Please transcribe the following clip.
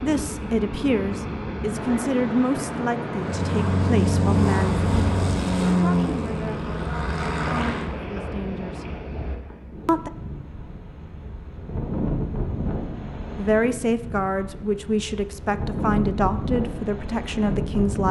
This, it appears, is considered most likely to take place while man these dangers. The very safeguards which we should expect to find adopted for the protection of the king's life